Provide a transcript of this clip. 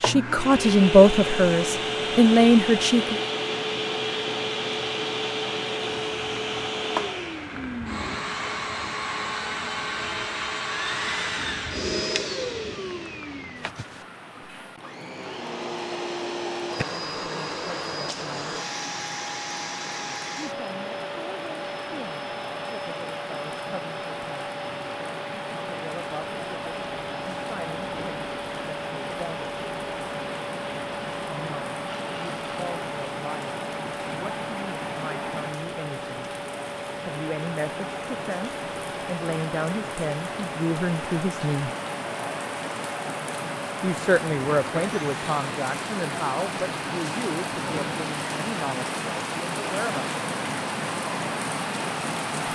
She caught it in both of hers, and laying her cheek. Any message to send, and laying down his pen, he drew her to his knee. You certainly were acquainted with Tom Jackson and how, but were you to be obtaining any knowledge of his whereabouts?